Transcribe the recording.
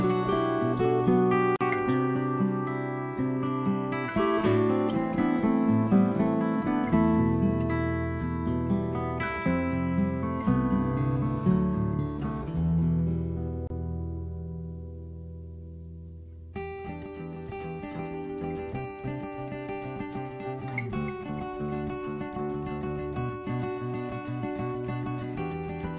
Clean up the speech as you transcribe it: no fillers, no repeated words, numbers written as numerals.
(no speech)